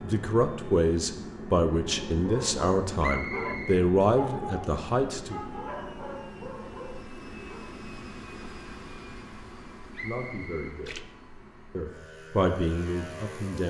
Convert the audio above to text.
The corrupt ways by which in this our time they arrived at the height to not be very good by being moved up and down.